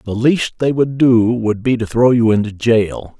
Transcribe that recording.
The least they would do would be to throw you into jail.